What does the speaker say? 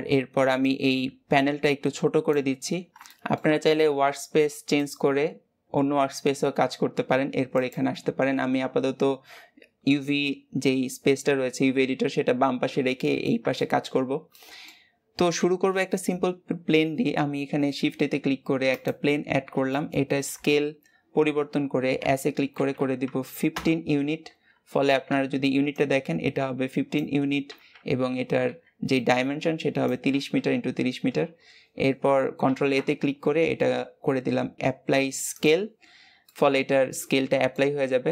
এরপর আমি এই প্যানেলটা একটু ছোট করে দিচ্ছি। আপনারা চাইলে ওয়ার্কস্পেস চেঞ্জ করে অন্য ওয়ার্কস্পেসেও কাজ করতে পারেন, এরপর এখানে আসতে পারেন। আমি আপাতত ইউভি যেই স্পেসটা রয়েছে ইউভি এডিটর সেটা বাম পাশে রেখে এই পাশে কাজ করব। তো শুরু করব একটা সিম্পল প্লেন দিয়ে। আমি এখানে শিফটেতে ক্লিক করে একটা প্লেন অ্যাড করলাম। এটা স্কেল পরিবর্তন করে অ্যাসে ক্লিক করে দিব 15 ইউনিট। ফলে আপনারা যদি ইউনিটটা দেখেন এটা হবে 15 ইউনিট এবং এটার যে ডাইমেনশন সেটা হবে 30 মিটার × 30 মিটার। এরপর কন্ট্রোল এতে ক্লিক করে এটা করে দিলাম অ্যাপ্লাই স্কেল, ফলে এটার স্কেলটা অ্যাপ্লাই হয়ে যাবে।